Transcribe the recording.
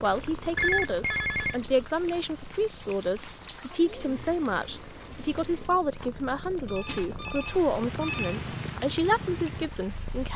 Well, he's taken orders, and the examination for priest's orders fatigued him so much that he got his father to give him 100 or 2 for a tour on the continent, and she left Mrs. Gibson in